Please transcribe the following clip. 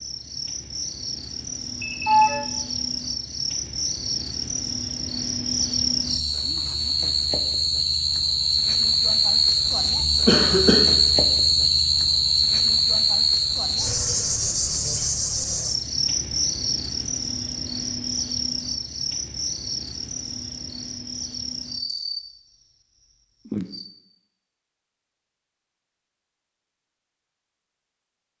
(no speech)